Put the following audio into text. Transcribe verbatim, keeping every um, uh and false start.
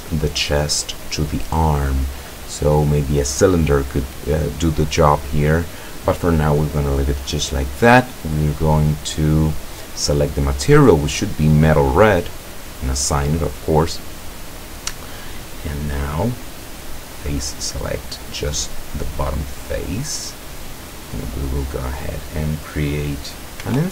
the chest to the arm. So maybe a cylinder could uh, do the job here, but for now we're going to leave it just like that. We're going to select the material, which should be metal red, and assign it, of course. And now face select just the bottom face, and we will go ahead and create an